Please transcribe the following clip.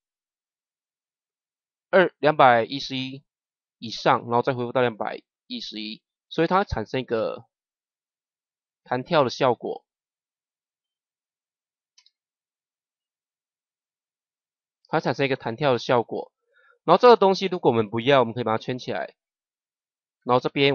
211以上，然后再恢复到211，所以它会产生一个弹跳的效果。然后这个东西如果我们不要，我们可以把它圈起来，然后这边